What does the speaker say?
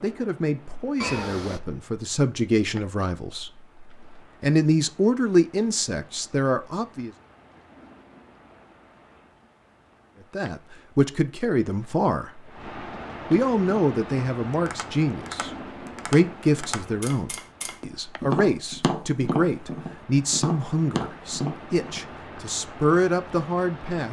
They could have made poison their weapon for the subjugation of rivals. And in these orderly insects, there are obvious that which could carry them far. We all know that they have a mark's genius, great gifts of their own. A race, to be great, needs some hunger, some itch, to spur it up the hard path